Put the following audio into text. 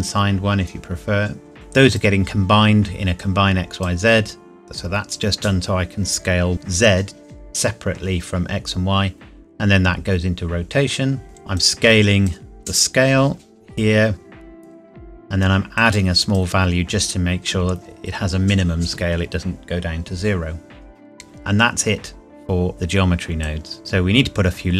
signed one if you prefer. Those are getting combined in a combine XYZ. So that's just done so I can scale Z separately from X and Y. And then that goes into rotation. I'm scaling the scale here. And then I'm adding a small value just to make sure that it has a minimum scale. It doesn't go down to 0. And that's it for the geometry nodes. So we need to put a few